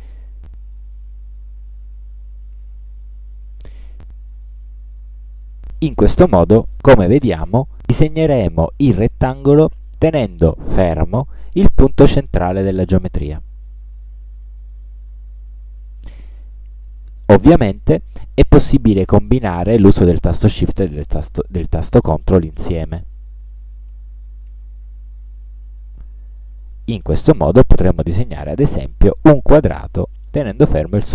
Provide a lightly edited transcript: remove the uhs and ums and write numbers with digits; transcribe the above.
In questo modo, come vediamo, disegneremo il rettangolo tenendo fermo il punto centrale della geometria. Ovviamente è possibile combinare l'uso del tasto Shift e del tasto Ctrl insieme. In questo modo potremo disegnare ad esempio un quadrato tenendo fermo il suo